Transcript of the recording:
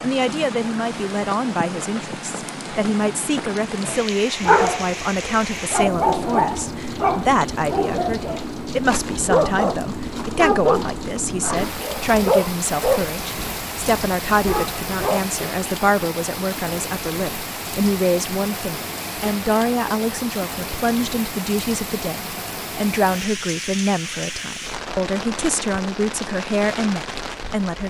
and the idea that he might be led on by his interests, that he might seek a reconciliation with his wife on account of the sale of the forest, that idea hurt him. It must be some time, though. It can't go on like this, he said, trying to give himself courage. Stepan Arkadyevitch could not answer, as the barber was at work on his upper lip, and he raised one finger, and Darya Alexandrovna plunged into the duties of the day, and drowned her grief in them for a time. Older, he kissed her on the roots of her hair and neck, and let her